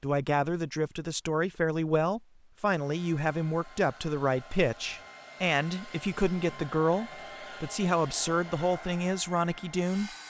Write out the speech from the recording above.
Do I gather the drift of the story fairly well? Finally, you have him worked up to the right pitch. And if you couldn't get the girl, but see how absurd the whole thing is, Ronicky Doon?